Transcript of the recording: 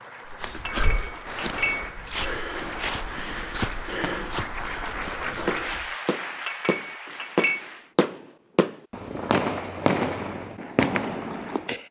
(no speech)